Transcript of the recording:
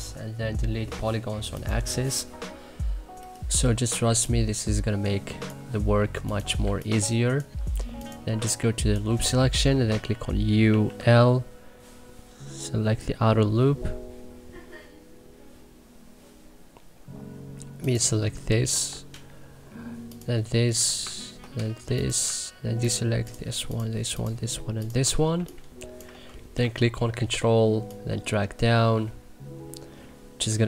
and then delete polygons on axis. So just trust me, this is gonna make the work much more easier. Then just go to the loop selection and then click on UL, select the outer loop. Let me select this, then this, then this, then deselect this one, this one, this one, and this one. Then click on Control, then drag down, which is gonna